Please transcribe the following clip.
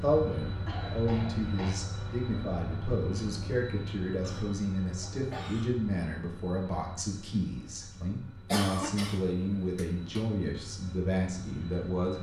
Baldwin, owing to his dignified repose, was caricatured as posing in a stiff, rigid manner before a box of keys, now scintillating with a joyous vivacity that was